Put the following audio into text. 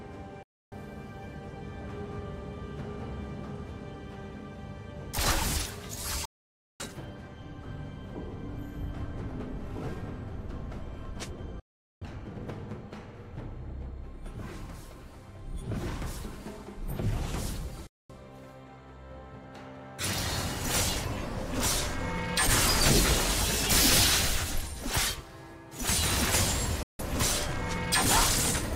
(no speech)